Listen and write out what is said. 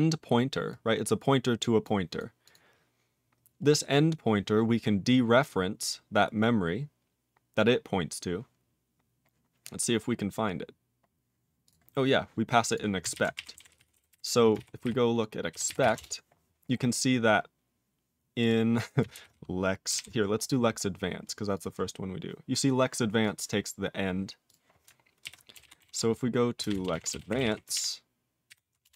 end pointer, right? It's a pointer to a pointer. This end pointer, we can dereference that memory that it points to. Let's see if we can find it. Oh yeah, we pass it in expect. So if we go look at expect, you can see that in Lex, here, let's do Lex Advance, because that's the first one we do. You see Lex Advance takes the end. So if we go to Lex Advance,